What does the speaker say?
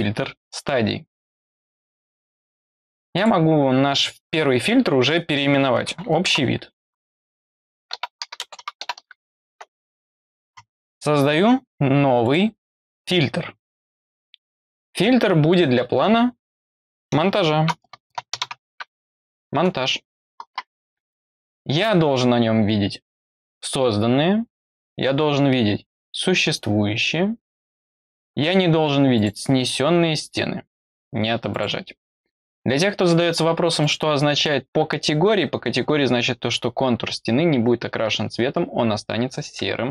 фильтр стадий. Я могу наш первый фильтр уже переименовать. Общий вид. Создаю новый фильтр. Фильтр будет для плана монтажа. Монтаж. Я должен на нем видеть созданные. Я должен видеть существующие. Я не должен видеть снесенные стены. Не отображать. Для тех, кто задается вопросом, что означает по категории значит то, что контур стены не будет окрашен цветом, он останется серым.